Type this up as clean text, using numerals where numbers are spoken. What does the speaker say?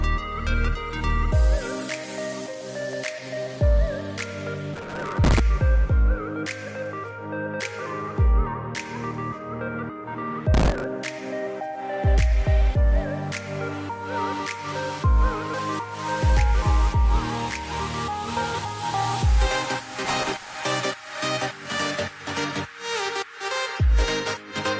(no speech)